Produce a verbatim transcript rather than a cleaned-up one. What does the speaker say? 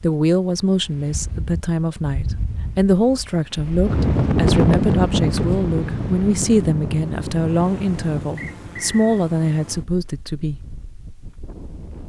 The wheel was motionless at that time of night, and the whole structure looked as remembered objects will look when we see them again after a long interval, smaller than I had supposed it to be.